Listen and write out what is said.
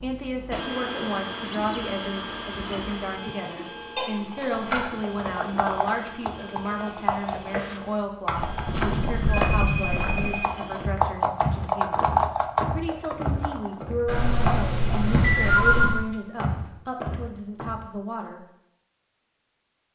Anthea set to work at once to draw the edges of the broken yarn together, and Cyril hastily went out and bought a large piece of the marble-patterned American oilcloth, which careful housewives used to cover dressers and kitchen tables. Pretty silken seaweeds grew around the hill and reached their waving branches up towards the top of the water.